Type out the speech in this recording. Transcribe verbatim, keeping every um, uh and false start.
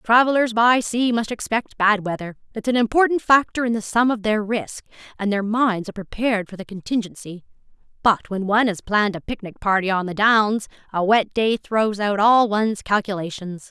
Travelers by sea must expect bad weather. It's an important factor in the sum of their risk, and their minds are prepared for the contingency. But when one has planned a picnic party on the Downs, a wet day throws out all one's calculations.